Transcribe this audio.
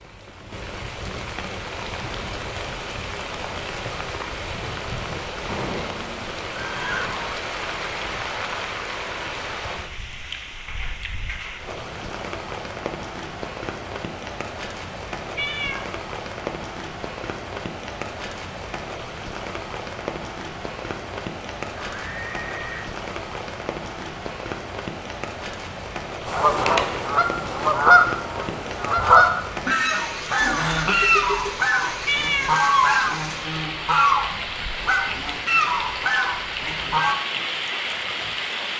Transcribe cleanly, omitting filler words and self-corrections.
(no speech)